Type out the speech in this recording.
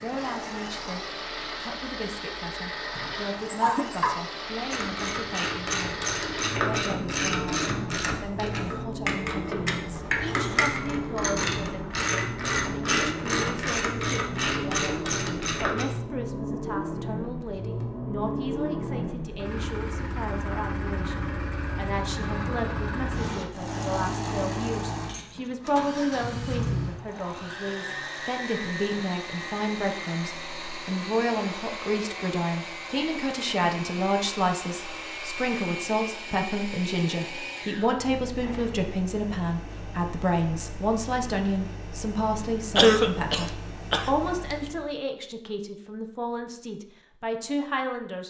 Roll out on each foot, cut with a biscuit cutter, rub with melted butter, lay in a buttered baking tray. Roll those for an hour, then bake in a hot oven 20 minutes. Each has an equal rhythm, and each but Miss Bruce was a taciturn old lady, not easily excited to any show of surprise or admiration, and as she had lived with Mrs. Roper for the last 12 years, she was probably well acquainted with her daughter's ways. Then dip and beaten egg and fine breadcrumbs, and broil on a hot greased gridiron. Clean and cut a shad into large slices. Sprinkle with salt, pepper and ginger. Heat 1 tablespoonful of drippings in a pan. Add the brains, 1 sliced onion, some parsley, salt and pepper. Almost instantly extricated from the fallen steed by 2 Highlanders